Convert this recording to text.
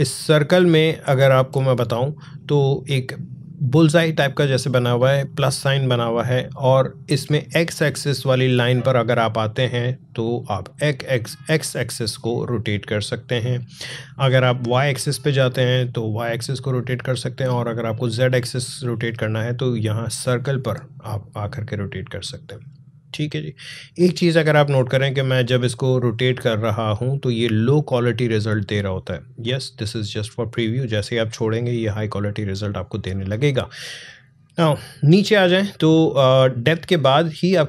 इस सर्कल में अगर आपको मैं बताऊं तो एक बुलसाई टाइप का जैसे बना हुआ है, प्लस साइन बना हुआ है, और इसमें एक्स एक्सिस वाली लाइन पर अगर आप आते हैं तो आप एक्स एक्सिस को रोटेट कर सकते हैं। अगर आप वाई एक्सिस पे जाते हैं तो वाई एक्सिस को रोटेट कर सकते हैं, और अगर आपको जेड एक्सिस रोटेट करना है तो यहाँ सर्कल पर आप आकर के रोटेट कर सकते हैं। ठीक है जी। एक चीज़ अगर आप नोट करें कि मैं जब इसको रोटेट कर रहा हूं तो ये लो क्वालिटी रिजल्ट दे रहा होता है। Yes, this is just for preview. जैसे आप छोड़ेंगे ये हाई क्वालिटी रिजल्ट आपको देने लगेगा। नीचे आ जाएं तो डेप्थ के बाद ही आप